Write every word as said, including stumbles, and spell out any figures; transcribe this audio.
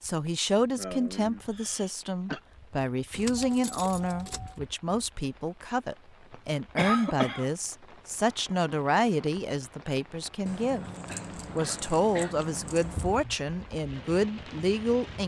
So he showed his contempt for the system by refusing an honor which most people covet, and earned by this such notoriety as the papers can give. Was told of his good fortune in good legal English.